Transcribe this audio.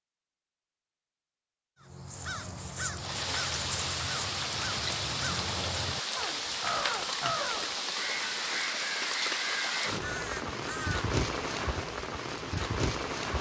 (no speech)